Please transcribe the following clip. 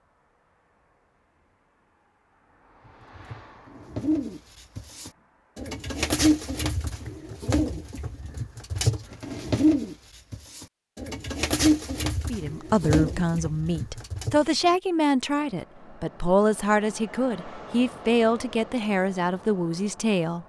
Feed him other kinds of meat. So the Shaggy Man tried it, but pull as hard as he could, he failed to get the hairs out of the Woozy's tail.